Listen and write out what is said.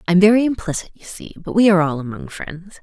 I'm very implicit, you see, but we are all among friends.